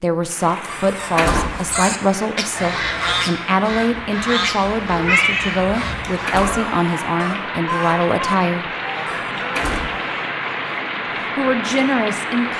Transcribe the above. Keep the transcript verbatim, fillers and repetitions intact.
There were soft footfalls, a slight rustle of silk, and Adelaide entered, followed by Mister Travilla, with Elsie on his arm in bridal attire. "You were generous in